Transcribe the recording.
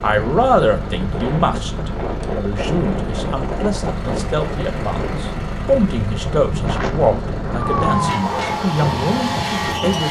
I rather think you must, he resumed his unpleasant and stealthy advance, pointing his toes as he walked like a dancing master. A young woman